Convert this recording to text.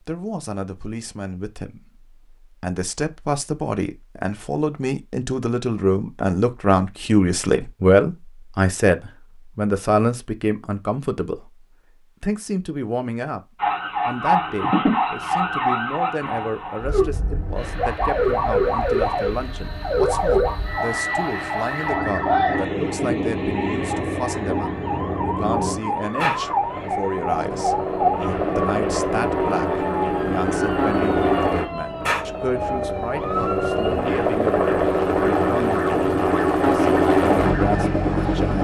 There was another policeman with him, and they stepped past the body and followed me into the little room and looked round curiously. "Well," I said, when the silence became uncomfortable. "Things seem to be warming up. On that day, there seemed to be more than ever a restless impulse that kept him out until after luncheon. What's more, there's stools lying in the car that looks like they've been used to fasten them up. You can't see an inch before your eyes. The night's that black," he answered, bending over the dead man. Gertrude's bright colors slowly ebbing away.